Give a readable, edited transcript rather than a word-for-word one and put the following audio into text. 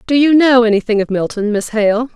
Do you know anything of Milton, Miss Hale?